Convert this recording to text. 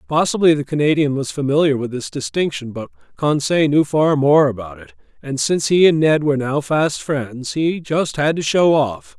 Possibly the Canadian was familiar with this distinction, but Conseil knew far more about it, and since he and Ned were now fast friends, he just had to show off.